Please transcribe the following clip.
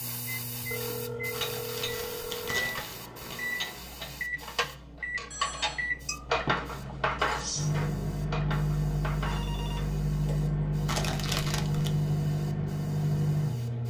(no speech)